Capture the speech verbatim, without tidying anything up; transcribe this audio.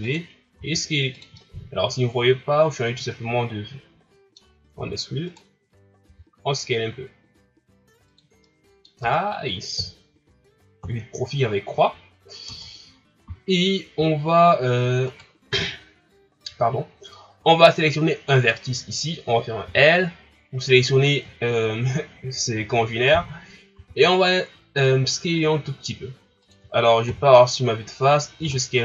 V. Est-ce qu'il... Alors si vous ne voyez pas, vous changez tout simplement de vue. On exclut. On scale un peu. Nice. Vue de profil avec croix. Et on va... Euh... Pardon. On va sélectionner un vertice ici. On va faire un L. Vous sélectionnez euh, c'est conjunaire. Et on va euh, scaler un tout petit peu. Alors je pars sur ma vue de face et je scale